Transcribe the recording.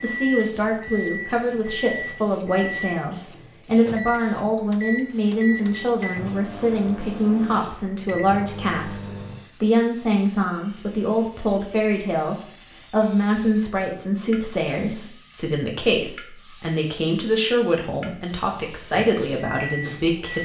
The sea was dark blue, covered with ships full of white sails, and in the barn old women, maidens, and children were sitting picking hops into a large cask. The young sang songs, but the old told fairy tales of mountain sprites and soothsayers. Sit in the case, and they came to the Sherwood home and talked excitedly about it in the big kitchen.